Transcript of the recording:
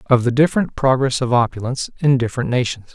of the different progress of opulence in different nations.